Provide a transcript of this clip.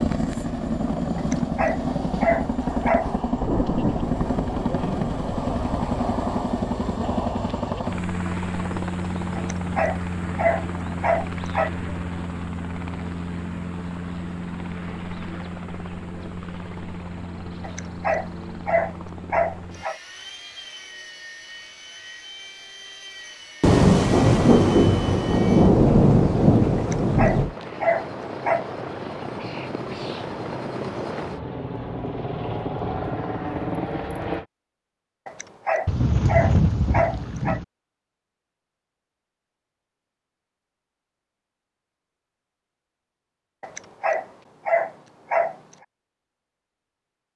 (no speech)